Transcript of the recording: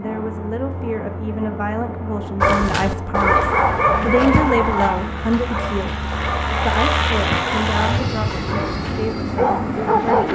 There was little fear of even a violent convulsion during the ice promise. The danger lay below, under the keel. The ice split, and down the dropped to save itself.